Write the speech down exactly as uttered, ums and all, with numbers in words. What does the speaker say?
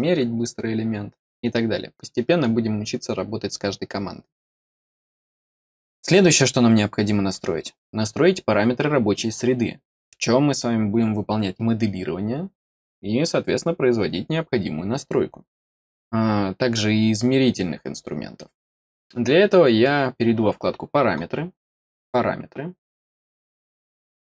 мерить быстрый элемент и так далее. Постепенно будем учиться работать с каждой командой. Следующее, что нам необходимо настроить. Настроить параметры рабочей среды, в чем мы с вами будем выполнять моделирование и, соответственно, производить необходимую настройку. А также и измерительных инструментов. Для этого я перейду во вкладку «Параметры», «Параметры».